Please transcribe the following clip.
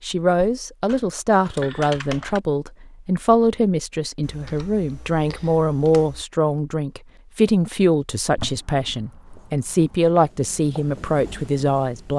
She rose, a little startled rather than troubled, and followed her mistress into her room, drank more and more strong drink, fitting fuel to such his passion, and Sepia liked to see him approach with his eyes